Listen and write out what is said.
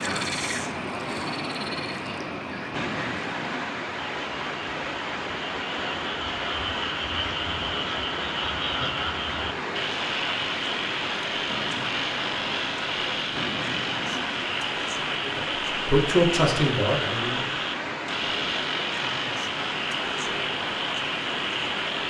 Put your trust in God.